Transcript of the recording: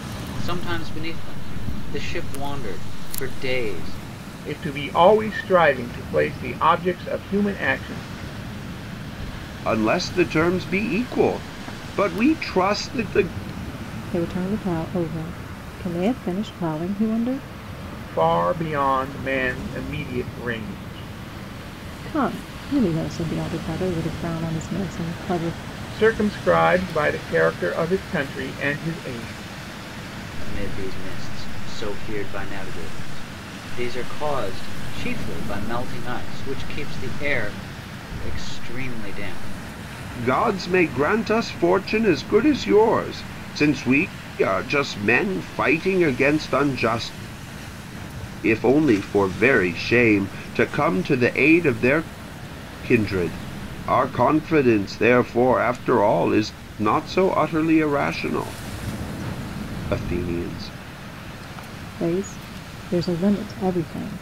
Sometimes beneath them, the ship wandered for days. If to be always striving to place the objects of human action, unless the terms be equal, but we trust that the... They would turn the plow over. Can they have finished plowing, he wondered? Far beyond man's immediate range. Come, really no, said the elder brother with a frown on his nose and a clever... Circumscribed by the character of his country and his age. Amid these mists, so feared by navigators, these are caused chiefly by melting ice, which keeps the air extremely damp. Gods may grant us fortune as good as yours, since we are just men fighting against unjust, if only for very shame, to come to the aid of their kindred. Our confidence, therefore, after all, is not so utterly irrational. Athenians. There's a limit to everything.